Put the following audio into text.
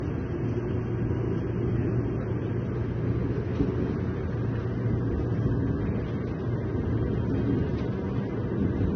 (no speech)